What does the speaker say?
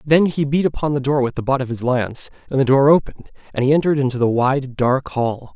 Then he beat upon the door with the butt of his lance, and the door opened, and he entered into the wide, dark hall.